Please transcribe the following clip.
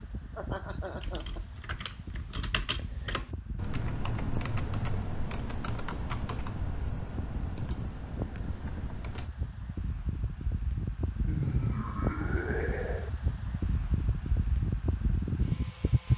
(no speech)